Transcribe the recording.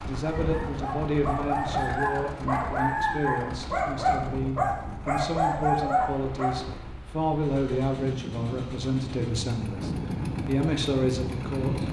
It is evident that a body of men so raw and inexperienced must have been, in some important qualities, far below the average of our representative assemblies. The emissaries of the court